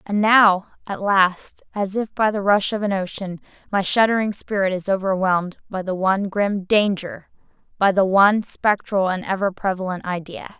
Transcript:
And now, at last, as if by the rush of an ocean, my shuddering spirit is overwhelmed by the one grim danger, by the one spectral and ever-prevalent idea.